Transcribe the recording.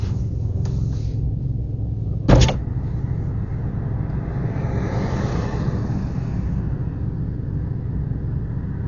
(no speech)